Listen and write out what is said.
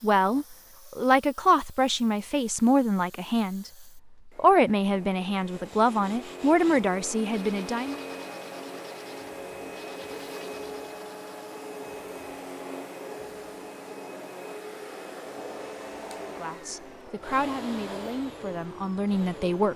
Well, like a cloth brushing my face more than like a hand. Or it may have been a hand with a glove on it. Mortimer Darcy had been a diamond. The crowd having made a lane for them on learning that they were